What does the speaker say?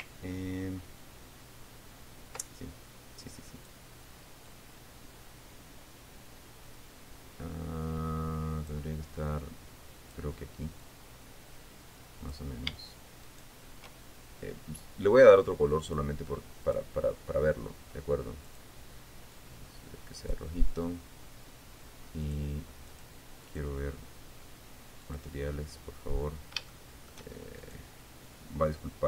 Sí. Tendría que estar, creo que aquí, más o menos. Le voy a dar otro color solamente para verlo, ¿de acuerdo? Que sea rojito. Y quiero ver materiales, por favor. Va a disculpar.